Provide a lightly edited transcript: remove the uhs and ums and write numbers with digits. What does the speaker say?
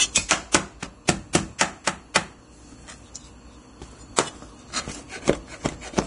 (no speech)